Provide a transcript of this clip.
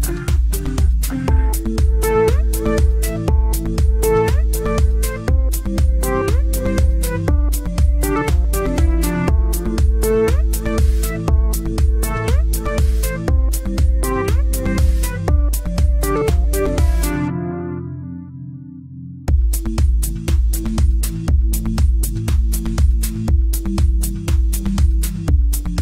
(no speech)